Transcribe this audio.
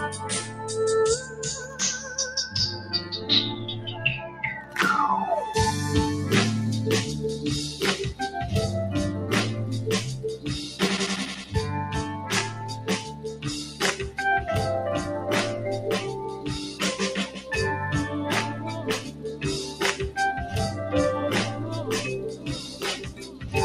(no speech)